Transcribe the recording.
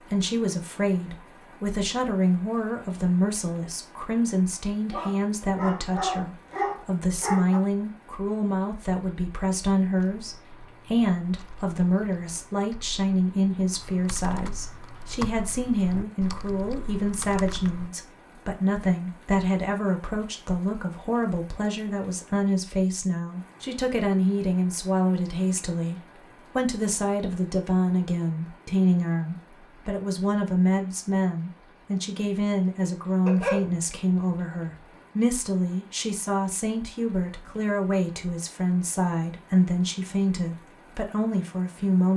and she was afraid, with a shuddering horror of the merciless, crimson-stained hands that would touch her, of the smiling, cruel mouth that would be pressed on hers, and of the murderous light shining in his fierce eyes. She had seen him in cruel, even savage moods, but nothing that had ever approached the look of horrible pleasure that was on his face now. She took it unheeding and swallowed it hastily, went to the side of the divan again, detaining arm, but it was one of Ahmed's men, and she gave in as a growing faintness came over her. Mistily, she saw St. Hubert clear a way to his friend's side, and then she fainted, but only for a few moments.